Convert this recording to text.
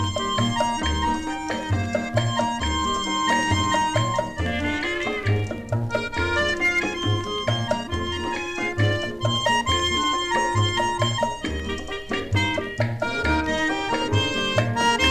(no speech)